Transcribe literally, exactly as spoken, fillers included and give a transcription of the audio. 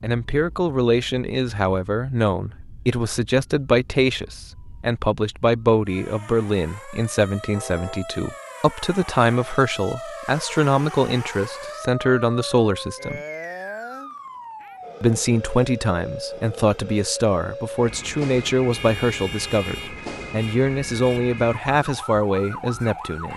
An empirical relation is, however, known. It was suggested by Tatius and published by Bode of Berlin in seventeen seventy-two. Up to the time of Herschel, astronomical interest centered on the solar system. Been seen twenty times and thought to be a star before its true nature was by Herschel discovered, and Uranus is only about half as far away as Neptune is.